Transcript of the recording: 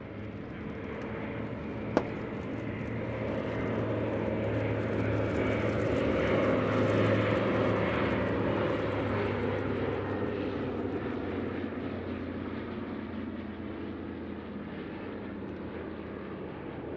(no speech)